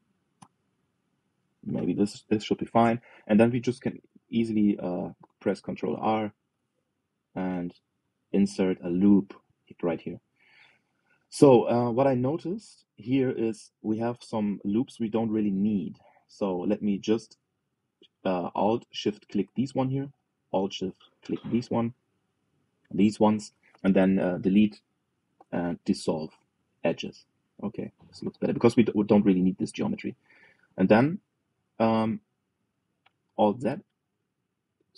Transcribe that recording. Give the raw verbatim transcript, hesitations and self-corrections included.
maybe this this should be fine. And then we just can easily uh, press Control R and insert a loop right here. So uh, what I noticed here is we have some loops we don't really need. So let me just uh, Alt Shift click this one here, Alt Shift click this one, these ones, and then uh, delete and dissolve edges. Okay, this looks better because we don't really need this geometry. And then um, Alt Z,